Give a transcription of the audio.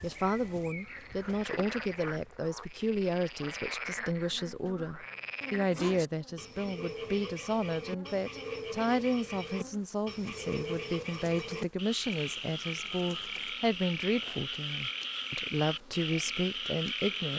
Yet Father Vaughan did not altogether lack those peculiarities which distinguish his order. The idea that his bill would be dishonoured, and that tidings of his insolvency would be conveyed to the Commissioners at his ball, had been dreadful to him. He loved to respect an ignorant